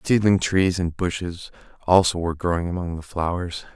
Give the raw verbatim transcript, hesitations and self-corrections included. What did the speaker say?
Seedling trees and bushes also were growing among the flowers.